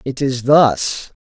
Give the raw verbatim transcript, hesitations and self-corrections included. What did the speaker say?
It is thus